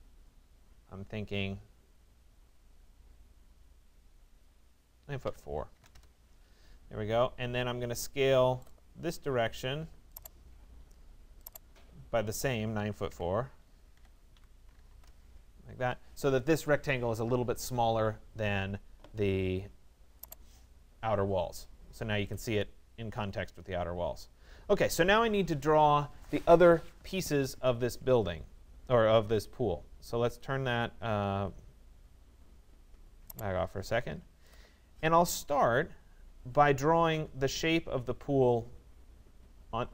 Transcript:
I'm thinking, let me put 4. There we go. And then I'm going to scale this direction by the same 9'4", like that, so that this rectangle is a little bit smaller than the outer walls. So now you can see it in context with the outer walls. OK, so now I need to draw the other pieces of this building, or of this pool. So let's turn that back off for a second. And I'll start by drawing the shape of the pool